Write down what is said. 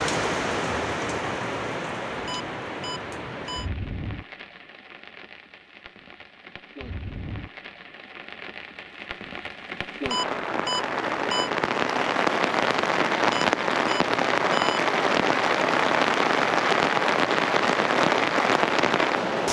(no speech)